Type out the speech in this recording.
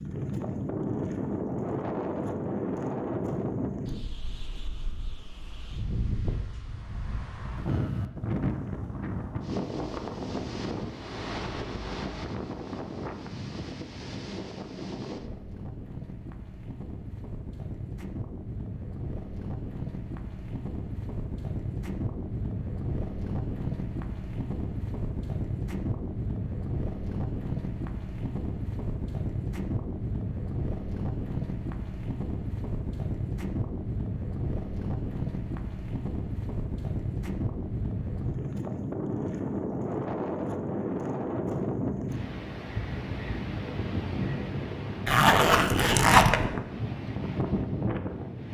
(no speech)